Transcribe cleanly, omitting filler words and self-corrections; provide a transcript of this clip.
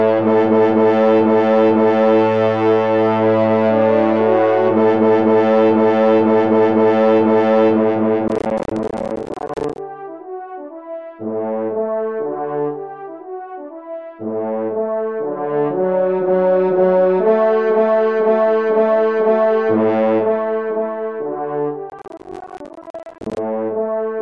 (no speech)